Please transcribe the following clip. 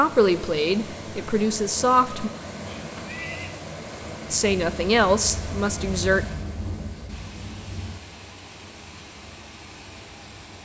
Properly played, it produces soft, say nothing else, must exert